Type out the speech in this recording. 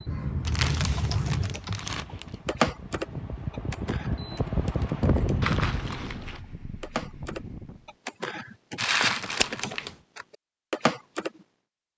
(no speech)